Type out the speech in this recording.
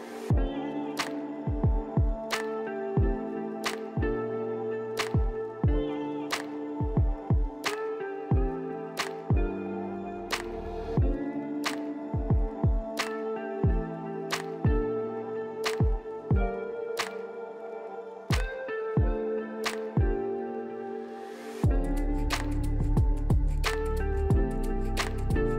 (no speech)